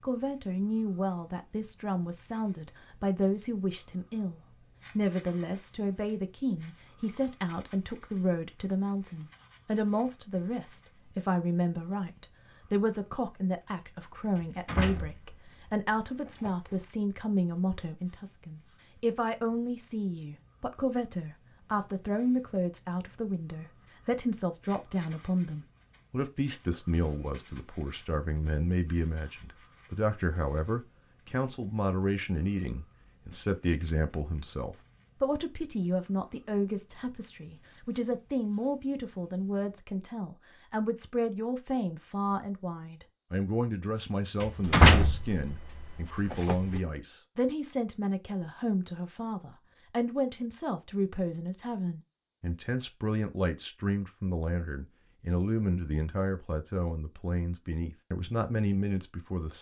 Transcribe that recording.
Corvetto knew well that this drum was sounded by those who wished him ill. Nevertheless, to obey the King, he set out and took the road to the mountain, and amongst the rest, if I remember right, there was a cock in the act of crowing at daybreak, and out of its mouth was seen coming a motto in Tuscan: "If I only see you." But Corvetto, after throwing the clothes out of the window, let himself drop down upon them. What a feast this meal was to the poor starving men may be imagined. The doctor, however, counselled moderation in eating, and set the example himself. But what a pity you have not the ogre's tapestry, which is a thing more beautiful than words can tell, and would spread your fame far and wide. I am going to dress myself in the bull's skin and creep along the ice. Then he sent Menechella home to her father, and went himself to repose in a tavern. Intense brilliant light streamed from the lantern and illumined the entire plateau and the plains beneath. It was not many minutes before the